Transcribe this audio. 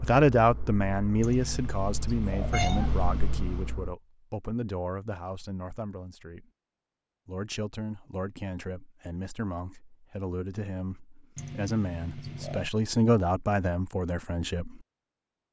Without a doubt the man Mealyus had caused to be made for him in Prague a key which would open the door of the house in Northumberland Street. Lord Chiltern, Lord Cantrip, and Mr. Monk had alluded to him as a man specially singled out by them for their friendship.